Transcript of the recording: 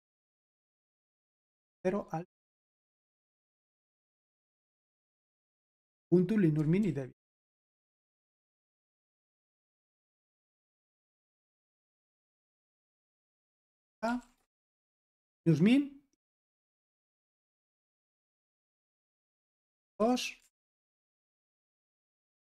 Pero al punto Linux Mint Debian. Linux Mint 2